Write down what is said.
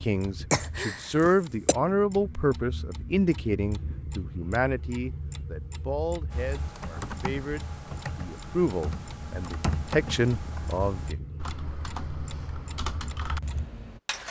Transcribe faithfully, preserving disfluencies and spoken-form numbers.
kings should serve the honorable purpose of indicating to humanity that bald heads are favored with the approval and the protection of